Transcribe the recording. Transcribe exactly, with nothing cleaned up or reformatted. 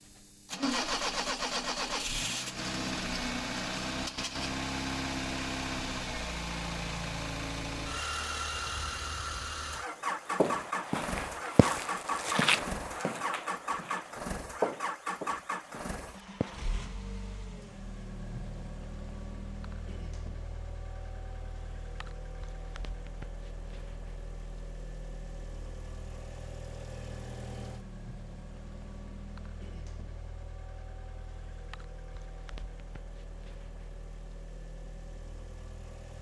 (no speech)